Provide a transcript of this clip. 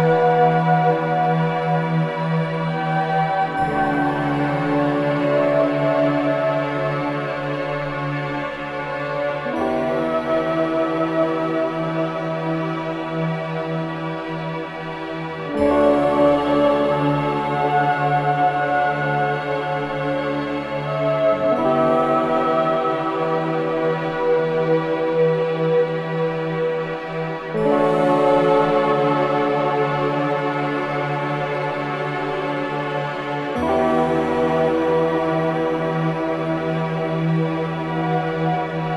(no speech)